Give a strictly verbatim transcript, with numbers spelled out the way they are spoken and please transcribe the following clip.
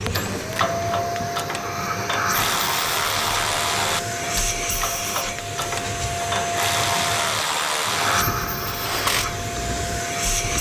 (no speech)